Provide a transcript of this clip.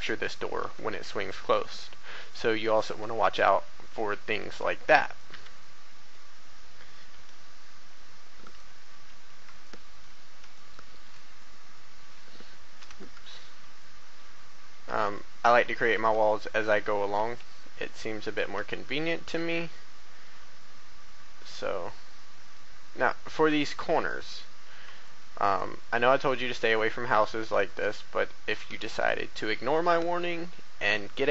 capture this door when it swings closed. So you also want to watch out for things like that. I like to create my walls as I go along. It seems a bit more convenient to me. So now for these corners, I know I told you to stay away from houses like this, but if you decided to ignore my warning and get